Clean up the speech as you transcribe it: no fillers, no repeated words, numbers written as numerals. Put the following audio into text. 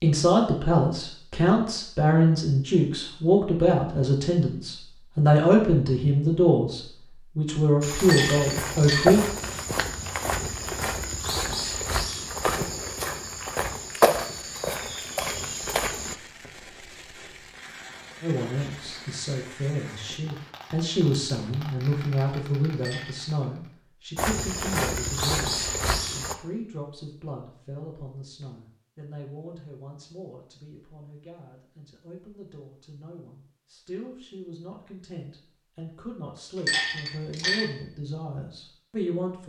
Inside the palace, counts, barons, and dukes walked about as attendants, and they opened to him the doors, which were of pure gold. O King, no one else is so fair as she. As she was sewing and looking out of the window at the snow, she took the finger with the blade, and 3 drops of blood fell upon the snow. Then they warned her once more to be upon her guard and to open the door to no one. Still she was not content, and could not sleep for her inordinate desires. What do you want for